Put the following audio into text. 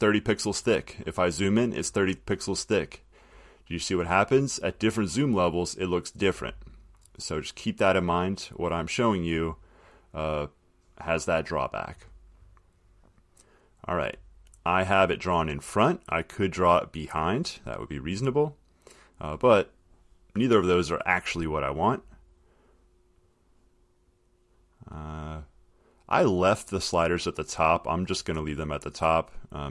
30 pixels thick. If I zoom in, it's 30 pixels thick. Do you see what happens? At different zoom levels, it looks different. So just keep that in mind. What I'm showing you has that drawback. All right, I have it drawn in front. I could draw it behind. That would be reasonable. But neither of those are actually what I want. I left the sliders at the top. I'm just going to leave them at the top.